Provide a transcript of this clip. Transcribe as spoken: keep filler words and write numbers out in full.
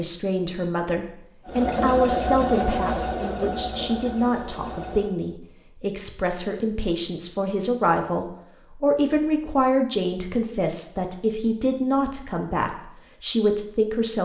restrained her mother; and hours seldom passed in which she did not talk of Bingley, express her impatience for his arrival, or even require Jane to confess that if he did not come back she would think herself